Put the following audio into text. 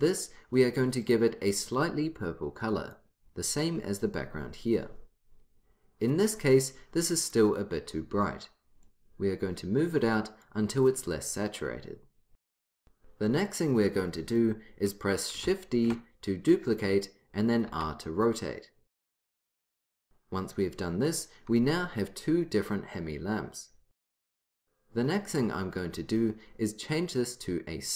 This, we are going to give it a slightly purple color, the same as the background here. In this case, this is still a bit too bright. We are going to move it out until it's less saturated. The next thing we're going to do is press Shift-D to duplicate and then R to rotate. Once we've done this, we now have two different Hemi lamps. The next thing I'm going to do is change this to a